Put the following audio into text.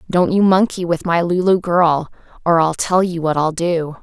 Don't you monkey with my Lulu girl, or I'll tell you what I'll do.